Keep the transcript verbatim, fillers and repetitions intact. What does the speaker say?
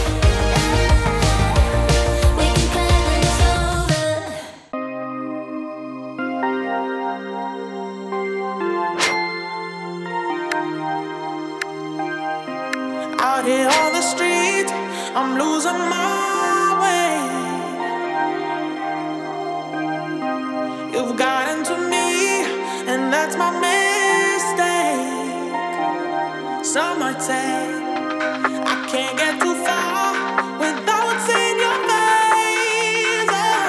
Out here on the street, I'm losing my way. You've gotten to me, and that's my mistake. Some might say I can't get too far without seeing your face.